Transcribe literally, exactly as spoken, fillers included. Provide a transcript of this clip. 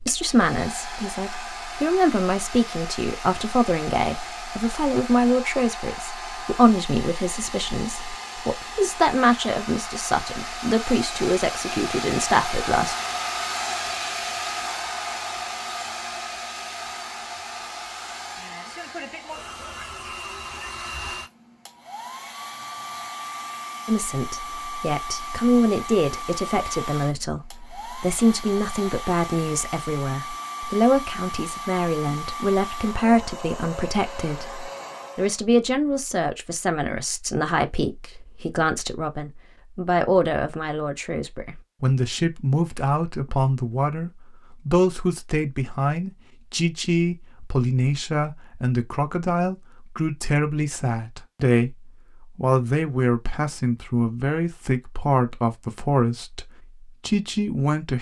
It's just manners, he said. You remember my speaking to you after Fotheringay of a fellow of my Lord Shrewsbury's, who honoured me with his suspicions. What was that matter of Mister Sutton, the priest who was executed in Stafford last? Yeah, just going to put a bit more... Innocent, yet, coming when it did, it affected them a little. There seemed to be nothing but bad news everywhere. The lower counties of Maryland were left comparatively unprotected. There is to be a general search for seminarists in the High Peak, he glanced at Robin, by order of my Lord Shrewsbury. When the ship moved out upon the water, those who stayed behind, Gigi, Polynesia, and the crocodile, grew terribly sad. They, while they were passing through a very thick part of the forest, Gigi went